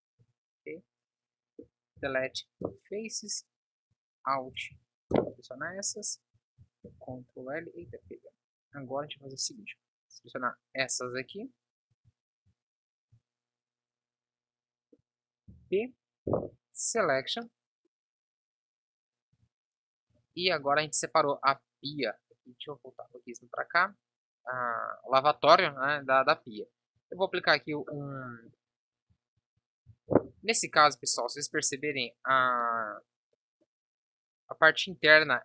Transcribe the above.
Okay. Delete faces, Alt, selecionar essas, Ctrl L, eita, pega. Agora a gente vai fazer o seguinte, selecionar essas aqui, e Selection, e agora a gente separou a pia, deixa eu voltar um pouquinho para cá, o lavatório, né, da pia. Eu vou aplicar aqui nesse caso, pessoal, se vocês perceberem, a parte interna